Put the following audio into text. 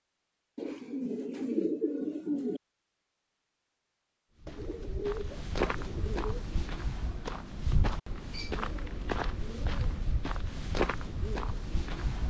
(no speech)